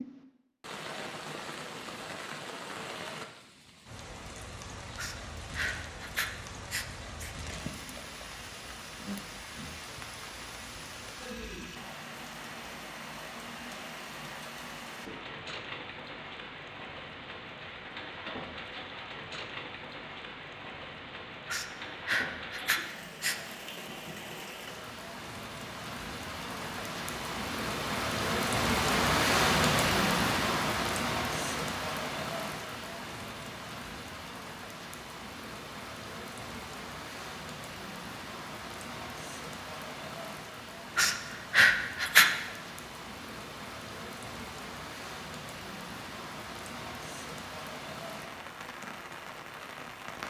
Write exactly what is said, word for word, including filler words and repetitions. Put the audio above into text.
(no speech)